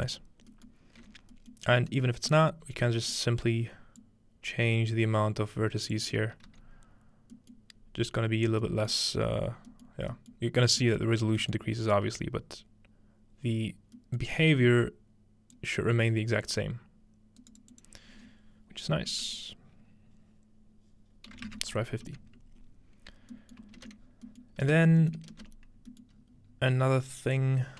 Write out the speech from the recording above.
Nice. And even if it's not, we can just simply change the amount of vertices here. Just going to be a little bit less, yeah. You're going to see that the resolution decreases, obviously, but the behavior should remain the exact same, which is nice. Let's try 50. And then another thing